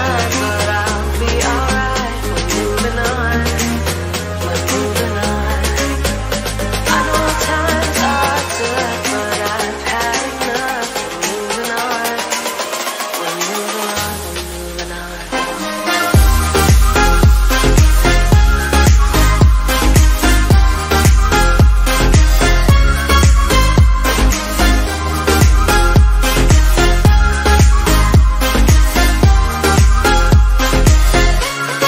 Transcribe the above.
(no speech)